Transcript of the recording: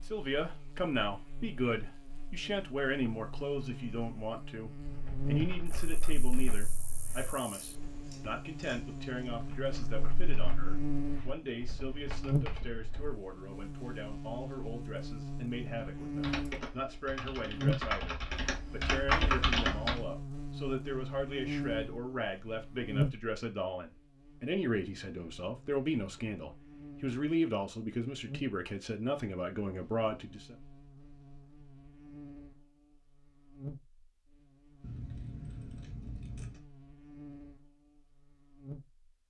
Sylvia, come now, be good. You shan't wear any more clothes if you don't want to. And you needn't sit at table neither, I promise. Not content with tearing off the dresses that were fitted on her, one day Sylvia slipped upstairs to her wardrobe and tore down all her old dresses and made havoc with them, not sparing her wedding dress either, but tearing and ripping them all up, so that there was hardly a shred or rag left big enough to dress a doll in. At any rate, he said to himself, there will be no scandal. He was relieved also because Mr. Tebrick had said nothing about going abroad to December.